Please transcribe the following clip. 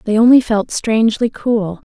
They only felt strangely cool.